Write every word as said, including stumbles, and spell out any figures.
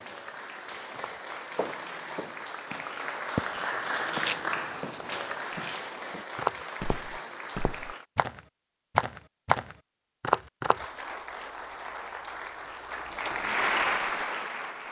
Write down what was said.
(no speech)